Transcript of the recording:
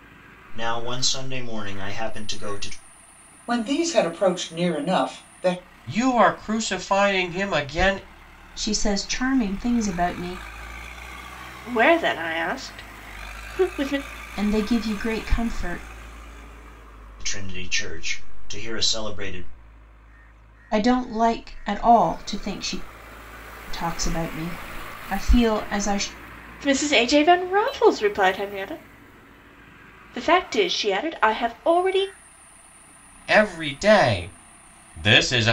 Now, one Sunday morning I happened to go to... When these had approached near enough, that... You are crucifying him again? She says charming things about me. Where then, I asked. And they give you great comfort. Trinity Church, to hear a celebrated... I don't like at all to think she talks about me. I feel as I Mrs. A.J. Van Raffles, replied Henrietta. The fact is, she added, I have already... Every day. This is